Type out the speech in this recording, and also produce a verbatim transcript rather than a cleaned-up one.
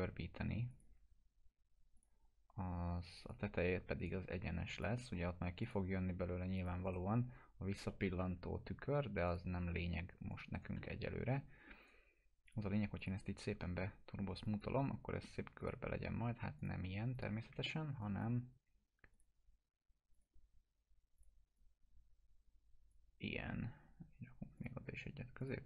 görbíteni. Az, a tetejét pedig az egyenes lesz, ugye ott már ki fog jönni belőle nyilvánvalóan a visszapillantó tükör, de az nem lényeg most nekünk egyelőre. Az a lényeg, hogy én ezt így szépen be turbo smooth-olom, akkor ez szép körbe legyen majd, hát nem ilyen természetesen, hanem ilyen. Rakunk még oda is egyet közé.